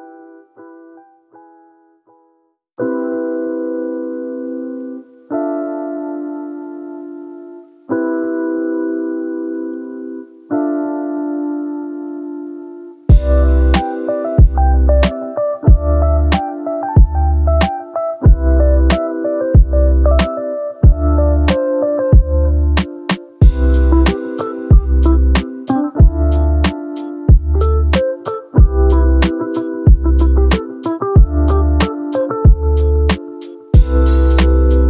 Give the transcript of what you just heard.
(no speech)